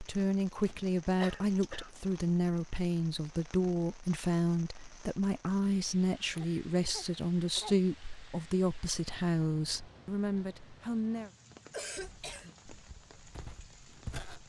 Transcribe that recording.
Turning quickly about, I looked through the narrow panes of the door and found that my eyes naturally rested on the stoop of the opposite house. I remembered how narrow